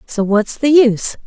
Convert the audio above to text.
So what's the use?